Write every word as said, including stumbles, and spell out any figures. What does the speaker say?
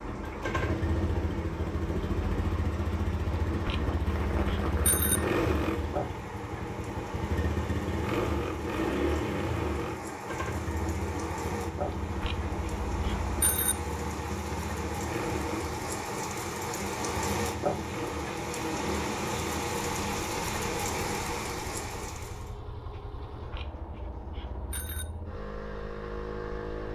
(no speech)